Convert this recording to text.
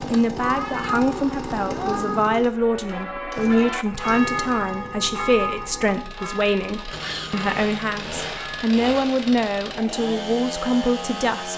In the bag that hung from her belt was a vial of laudanum, renewed from time to time, as she feared its strength was waning, in her own house, and no one would know until the walls crumbled to dust